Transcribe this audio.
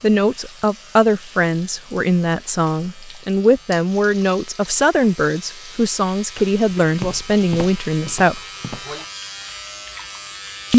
The notes of other friends were in that song, and with them were notes of southern birds whose songs Kitty had learned while spending the winter in the south.